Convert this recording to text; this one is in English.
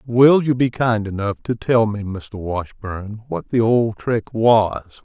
Will you be kind enough to tell me, Mr. Washburn, what the old trick was?